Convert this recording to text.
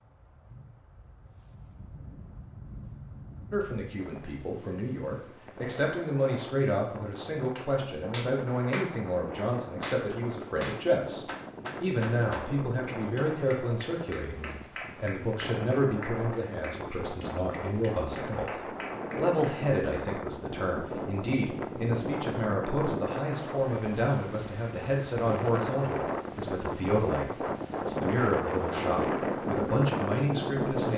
From the Cuban people from New York, accepting the money straight off without a single question and without knowing anything more of Johnson except that he was a friend of Jeff's. Even now, people have to be very careful in circulating them, and the book should never be put into the hands of persons not in robust health. Level-headed, I think, was the term. Indeed, in the speech of Mariposa, the highest form of endowment was to have the head set on horizontally, as with a theodolite. It's the mirror of the little shop, with a bunch of mining script in his hand.